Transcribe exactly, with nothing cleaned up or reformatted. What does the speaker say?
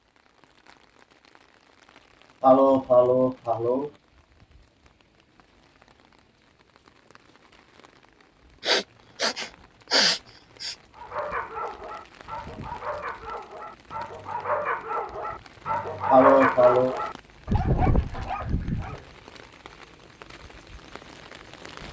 Hello, hello, hello. Hello, hello.